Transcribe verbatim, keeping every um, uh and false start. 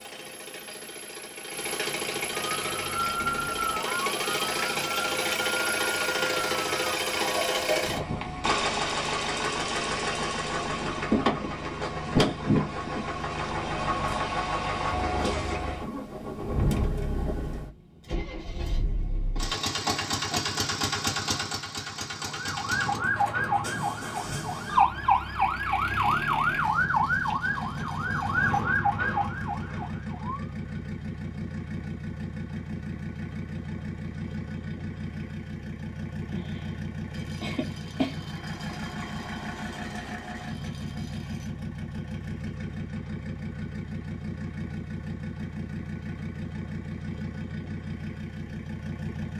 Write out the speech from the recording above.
(no speech)